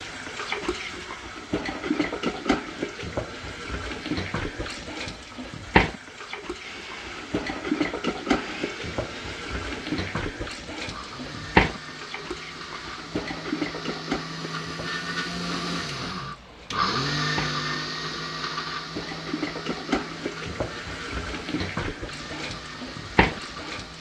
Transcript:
(no speech)